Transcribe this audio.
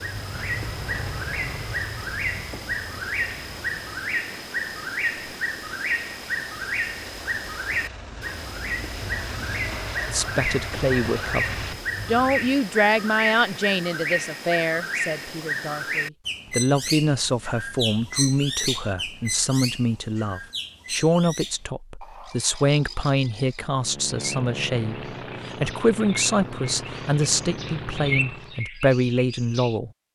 Spattered clay would cover. Don't you drag my Aunt Jane into this affair, said Peter darkly. The loveliness of her form drew me to her and summoned me to love. Shorn of its top, the swaying pine here casts a summer shade, and quivering cypress and the stately plane and berry-laden laurel